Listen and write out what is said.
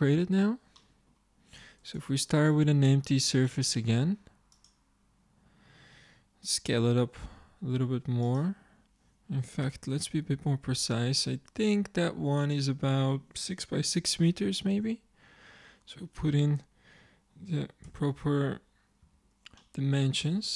created now. So if we start with an empty surface again, scale it up a little bit more. In fact, let's be a bit more precise. I think that one is about 6 by 6 meters maybe. So put in the proper dimensions.